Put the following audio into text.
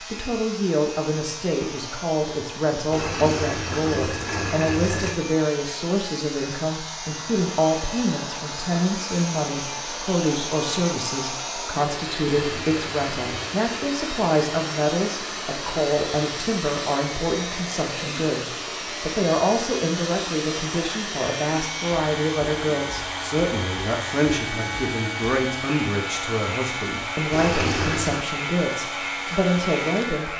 The total yield of an estate is called its rental or rent roll, and a list of the various sources of income, including all payments from tenants in money, produce, or services, constituted its rental. Natural supplies of metals, of coal, and of timber are important consumption goods, but they are also indirectly the condition for a vast variety of other goods. Certainly that friendship had given great umbrage to her husband. And ripened consumption goods. But until ripened,